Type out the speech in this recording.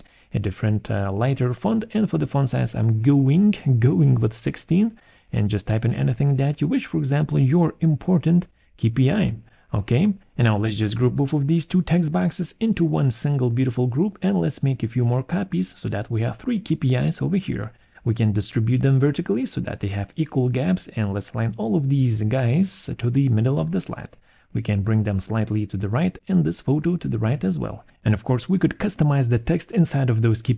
a different lighter font, and for the font size I'm going with 16, and just type in anything that you wish, for example your important KPI. Okay, and now let's just group both of these two text boxes into one single beautiful group, and let's make a few more copies so that we have 3 KPIs over here. We can distribute them vertically so that they have equal gaps, and let's align all of these guys to the middle of the slide. We can bring them slightly to the right and this photo to the right as well. And of course we could customize the text inside of those KPIs